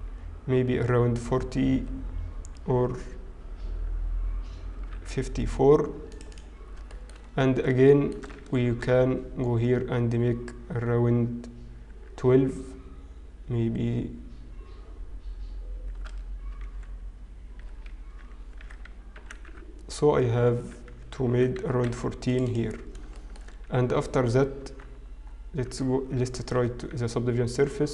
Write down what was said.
maybe around 40 or 54. And again we can go here and make around 12, maybe 12. So I have to make around 14 here. And after that, let's try the subdivision surface.